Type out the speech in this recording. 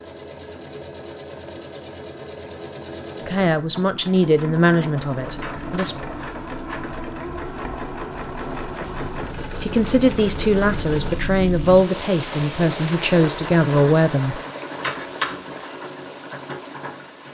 Care was much needed in the management of it, and he considered these two latter as betraying a vulgar taste in the person who chose to gather or wear them.